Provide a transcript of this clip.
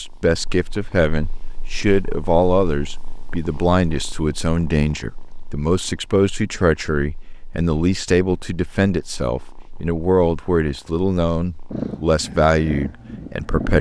best gift of heaven should, of all others, be the blindest to its own danger, the most exposed to treachery, and the least able to defend itself in a world where it is little known, less valued, and perpetually